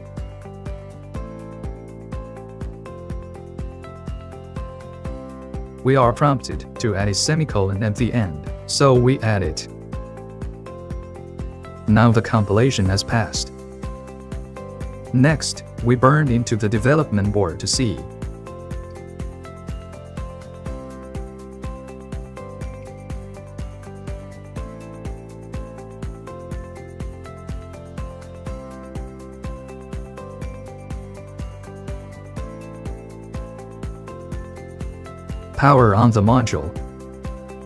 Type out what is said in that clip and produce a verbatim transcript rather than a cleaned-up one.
We are prompted to add a semicolon at the end, so we add it. Now the compilation has passed. Next, we burn into the development board to see. Power on the module.